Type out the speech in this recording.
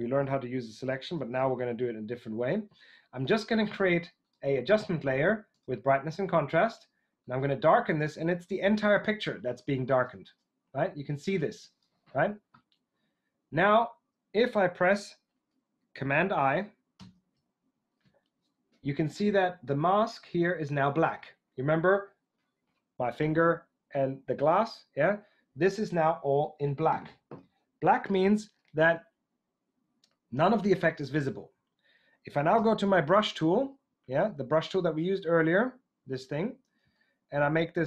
We learned how to use the selection, but now we're going to do it in a different way. I'm just going to create an adjustment layer with brightness and contrast, and I'm going to darken this, and it's the entire picture that's being darkened, right? You can see this, right? Now, if I press Command I, you can see that the mask here is now black. You remember my finger and the glass? Yeah, this is now all in black. Black means that none of the effect is visible. If I now go to my brush tool, yeah, the brush tool that we used earlier, this thing, and I make this